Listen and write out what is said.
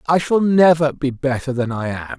I shall never be better than I am.